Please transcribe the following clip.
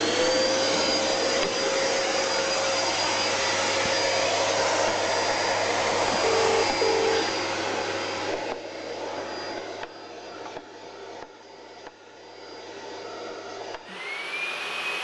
(no speech)